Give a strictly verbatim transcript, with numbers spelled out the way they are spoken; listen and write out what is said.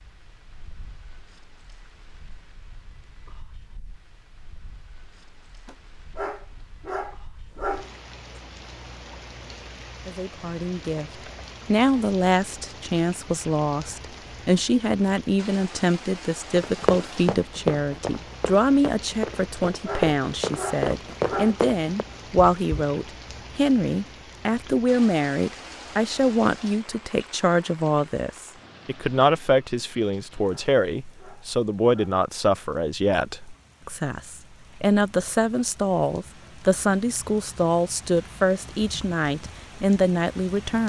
As a parting gift. Now the last chance was lost, and she had not even attempted this difficult feat of charity. "Draw me a check for twenty pounds, she said, and then, while he wrote, "Henry, after we're married, I shall want you to take charge of all this." It could not affect his feelings towards Harry, so the boy did not suffer as yet. Success. And of the seven stalls, the Sunday school stall stood first each night in the nightly return.